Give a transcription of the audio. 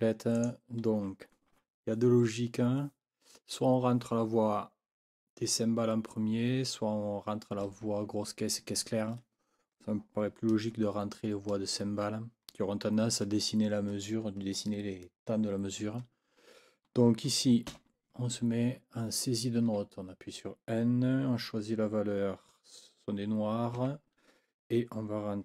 complète. Donc, il y a deux logiques. Hein. Soit on rentre la voix des cymbales en premier, soit on rentre la voix grosse caisse et caisse claire. Ça me paraît plus logique de rentrer les voix de cymbales qui auront tendance à dessiner la mesure, dessiner les temps de la mesure. Donc ici, on se met en saisie de note. On appuie sur N, on choisit la valeur, ce sont des noirs, et on va rentrer